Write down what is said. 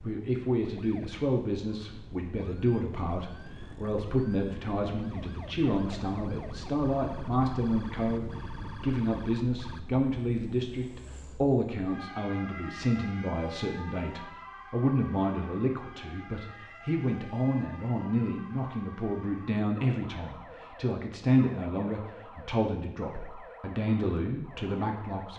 If we are to do the swell business, we'd better do it apart, or else put an advertisement into the Geelong Star that Starlight, Marsden and Co. giving up business, going to leave the district, all accounts owing to be sent in by a certain date. I wouldn't have minded a lick or two, but he went on and on, nearly knocking the poor brute down every time, till I could stand it no longer and told him to drop it. A Dandaloo to the Maclocks